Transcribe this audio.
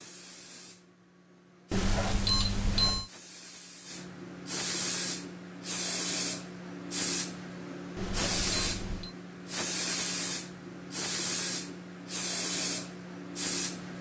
(no speech)